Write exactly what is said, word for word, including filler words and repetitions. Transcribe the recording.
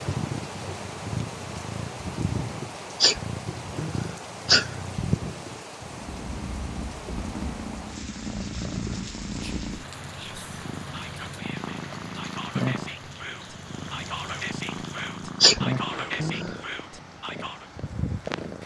(no speech)